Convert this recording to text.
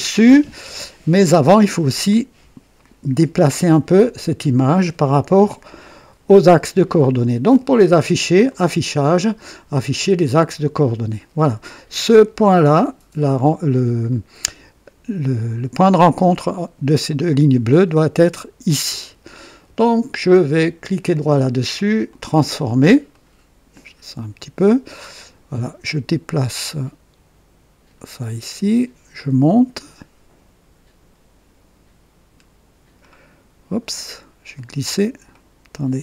dessus. Mais avant, il faut aussi déplacer un peu cette image par rapport aux axes de coordonnées. Donc pour les afficher, affichage, afficher les axes de coordonnées. Voilà. Ce point-là, le point de rencontre de ces deux lignes bleues doit être ici. Donc je vais cliquer droit là-dessus, transformer. Ça un petit peu. Voilà, je déplace ça ici, je monte. Oups, j'ai glissé. Attendez.